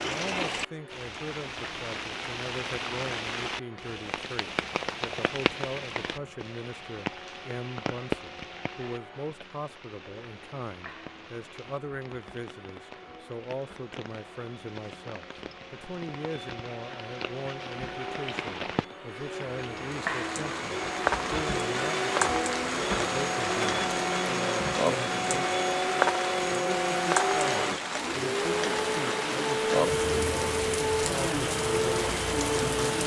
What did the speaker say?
almost think I heard of the project when I was at Rome in 1833 at the hotel of the Prussian minister M. Bunsen, who was most hospitable and kind as to other English visitors, so also to my friends and myself. For 20 years and more I have worn a reputation of which I am at least as sensible, being the